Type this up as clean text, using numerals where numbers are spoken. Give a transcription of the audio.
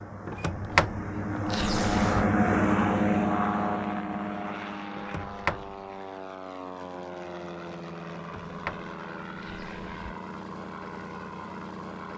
(no speech)